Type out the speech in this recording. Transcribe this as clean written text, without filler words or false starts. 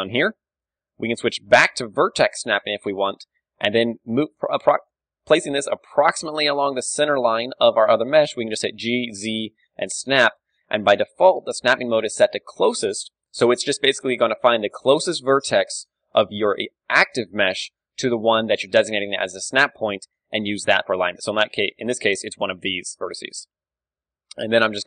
on here. We can switch back to vertex snapping if we want, and then move, placing this approximately along the center line of our other mesh. We can just hit G, Z, and snap. And by default, the snapping mode is set to closest, so it's just basically going to find the closest vertex of your active mesh to the one that you're designating as a snap point and use that for alignment. So in this case, it's one of these vertices. And then I'm just